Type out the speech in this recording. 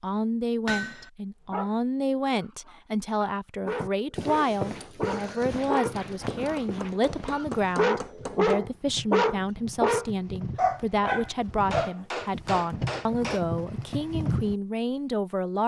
on they went, and on they went, until after a great while, whatever it was that was carrying him lit upon the ground, and there the fisherman found himself standing, for that which had brought him had gone. Long ago, a king and queen reigned over a large